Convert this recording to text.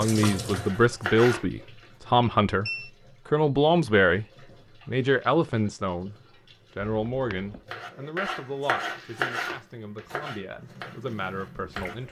Among these was the brisk Bilsby, Tom Hunter, Colonel Blomsberry, Major Elphinstone, General Morgan, and the rest of the lot, to whom the casting of the Columbiad was a matter of personal interest.